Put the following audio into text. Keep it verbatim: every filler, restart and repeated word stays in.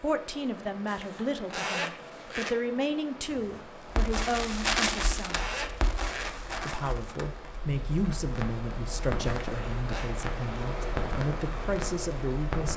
Fourteen of them mattered little to him, but the remaining two were his own and herself. The powerful make use of the moment you stretch out your hand to place a penny, and with the crisis of your weakness